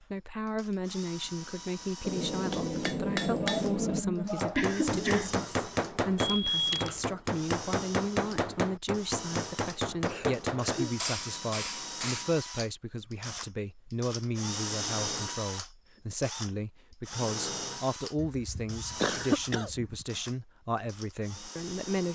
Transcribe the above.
No power of imagination could make me pity Shylock, but I felt the force of some of his appeals to justice, and some passages struck me in quite a new light on the Jewish side of the question. Yet must we be satisfied, in the first place because we have to be, no other means is at our control, and secondly, because, after all these things, tradition and superstition are everything. That men of